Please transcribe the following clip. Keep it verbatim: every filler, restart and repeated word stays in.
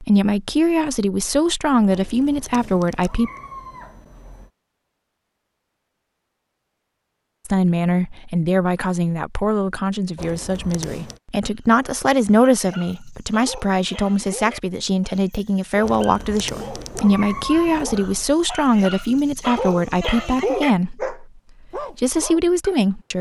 and yet my curiosity was so strong that a few minutes afterward I peeped manner, and thereby causing that poor little conscience of yours such misery. And took not the slightest notice of me, but to my surprise she told Missus Saxby that she intended taking a farewell walk to the shore. And yet my curiosity was so strong that a few minutes afterward I peeped back again, just to see what he was doing.